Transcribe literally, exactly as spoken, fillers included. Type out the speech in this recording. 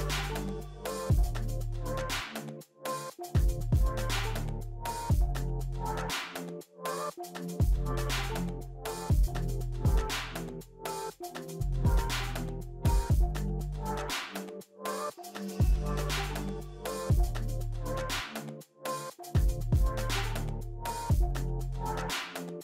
(no speech)